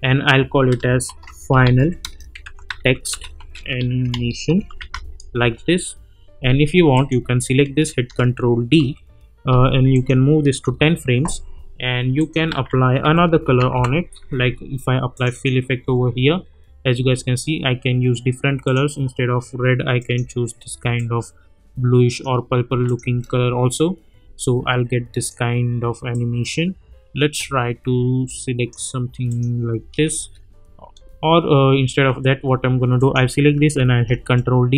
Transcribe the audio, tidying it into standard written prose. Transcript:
and I'll call it as final text animation like this. And if you want, you can select this, hit Ctrl D, and you can move this to 10 frames, and you can apply another color on it. Like if I apply fill effect over here, as you guys can see, I can use different colors. Instead of red, I can choose this kind of bluish or purple looking color also. So I'll get this kind of animation. Let's try to select something like this, or instead of that, what I'm gonna do, I'll select this and I'll hit Ctrl D.